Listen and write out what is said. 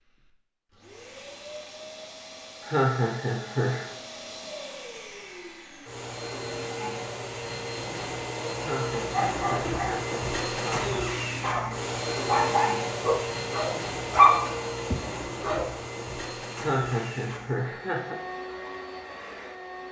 (no speech)